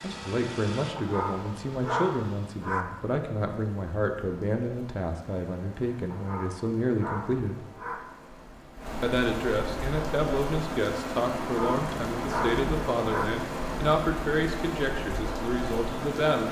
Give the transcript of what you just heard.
It's late very much to go home and see my children once again, but I cannot bring my heart to abandon the task I have undertaken when it is so nearly completed. At that address, Anna Pavlovna's guests talked for a long time of the state of the fatherland and offered various conjectures as to the result of the battle.